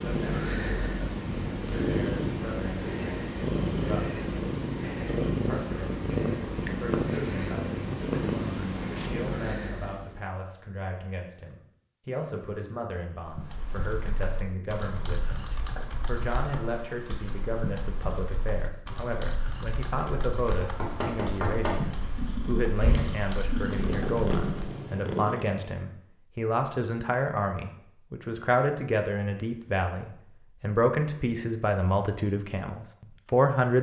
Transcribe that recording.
which the old men about the palace contrived against him. He also put his mother in bonds, for her contesting the government with him, for John had left her to be the governess of public affairs. However, when he fought with Obodas, king of the Arabians, who had lain in ambush for him near Golan, and a plot against him, he lost his entire army, which was crowded together in a deep valley, and broken to pieces by the multitude of camels. 400